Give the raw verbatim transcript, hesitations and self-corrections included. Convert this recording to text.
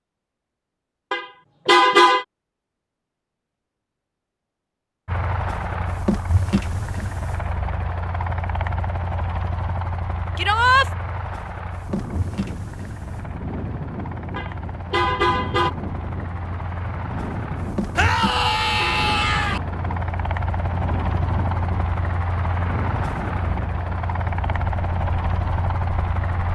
Get off!